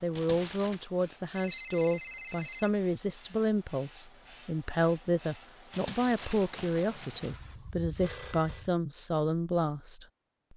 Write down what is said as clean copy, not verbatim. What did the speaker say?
They were all drawn towards the house door by some irresistible impulse, impelled thither not by a poor curiosity, but as if by some solemn blast.